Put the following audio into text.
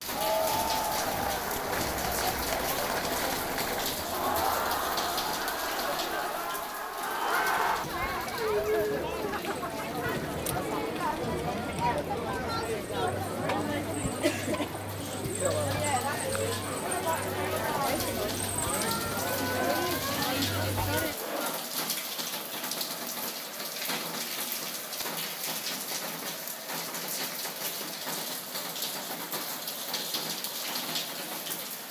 (no speech)